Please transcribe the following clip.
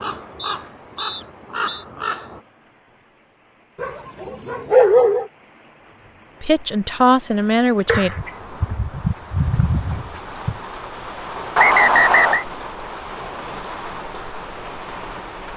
Pitch and toss in a manner which made